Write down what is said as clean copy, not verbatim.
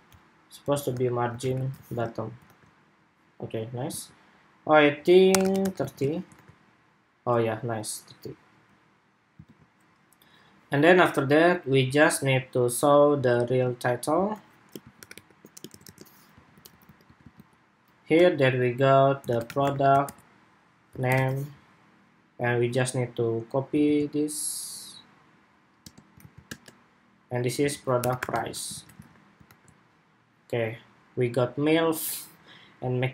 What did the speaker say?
supposed to be margin bottom. Okay, nice. Oh, I think 30. Oh yeah, nice, 30. And then after that, we just need to show the real title. Here that we got the product name, and we just need to copy this, and this is product price. Okay, we got MILF and